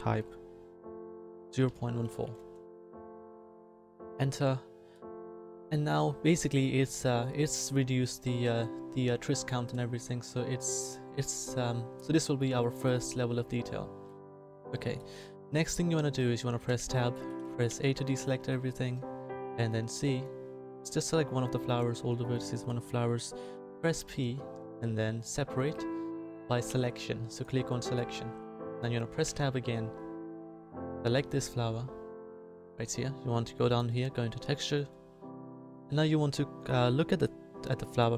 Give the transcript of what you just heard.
type 0.14. Enter. And now basically it's reduced the tris count and everything, so so this will be our first level of detail. Okay, next thing you want to do is you want to press tab, press A to deselect everything, and then C. Just select one of the flowers, all the vertices, one of flowers, press P, and then separate by selection. So click on selection. Then you want to press tab again, select this flower right here. You want to go down here, go into texture, and now you want to look at the flower